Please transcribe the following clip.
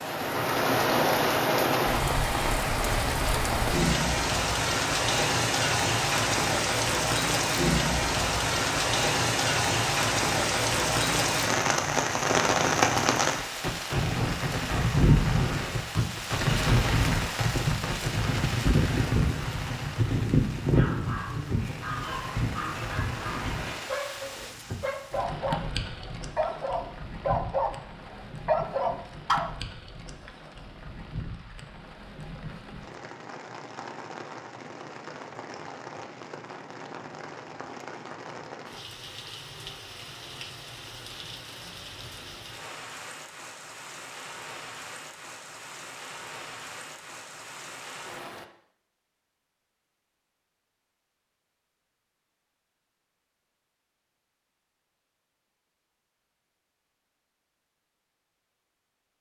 (no speech)